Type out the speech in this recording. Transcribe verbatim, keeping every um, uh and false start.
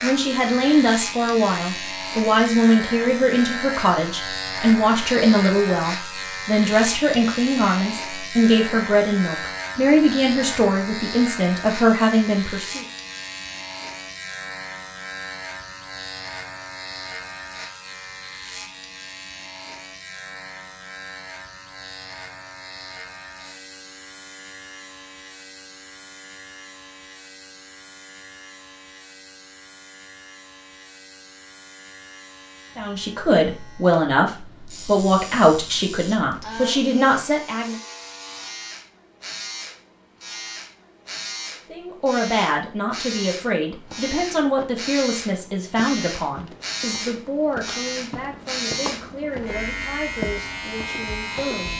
When she had lain thus for a while, the wise woman carried her into her cottage, and washed her in the little well, then dressed her in clean garments, and gave her bread and milk. Mary began her story with the incident of her having been pursued. Down she could, well enough, but walk out she could not. But she did not set Agnes thing or a bad not to be afraid depends on what the fearlessness is founded upon. Is the boar coming back from the big clearing where he hivers, which means boom.